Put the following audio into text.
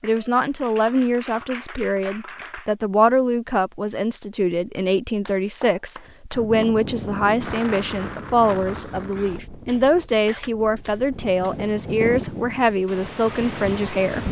It was not until 11 years after this period that the Waterloo Cup was instituted in 1836, to win which is the highest ambition of followers of the Leaf. In those days he wore a feathered tail, and his ears were heavy with a silken fringe of hair.